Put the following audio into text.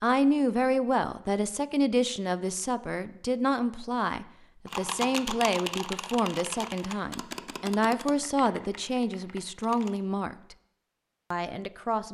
I knew very well that a second edition of this supper did not imply that the same play would be performed a second time, and I foresaw that the changes would be strongly marked. And across